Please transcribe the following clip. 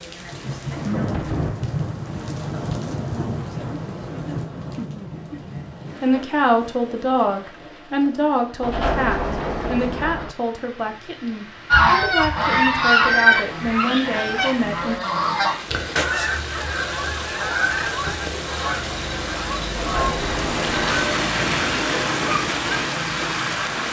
And the cow told the dog, and the dog told the cat, and the cat told her black kitten, and the black kitten told the rabbit when one day they met in